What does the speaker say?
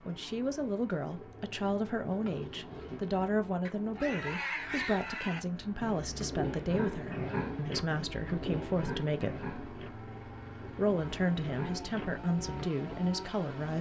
When she was a little girl, a child of her own age, the daughter of one of the nobility, was brought to Kensington Palace to spend the day with her, his master, who came forth to make it. Roland turned to him, his temper unsubdued and his colour rising.